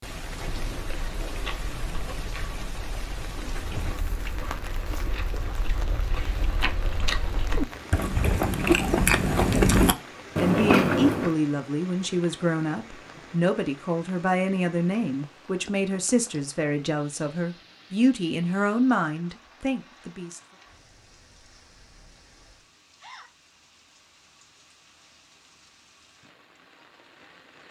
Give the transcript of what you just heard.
And being equally lovely when she was grown up, nobody called her by any other name, which made her sisters very jealous of her. Beauty in her own mind thanked the beast.